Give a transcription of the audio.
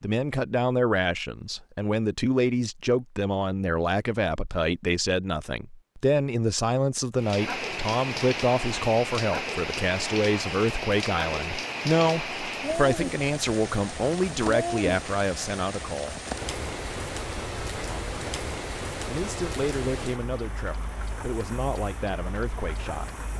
The men cut down their rations, and when the two ladies joked them on their lack of appetite, they said nothing. Then, in the silence of the night, Tom clicked off his call for help for the castaways of Earthquake Island. No, for I think an answer will come only directly after I have sent out a call. An instant later there came another tremor, but it was not like that of an earthquake shock.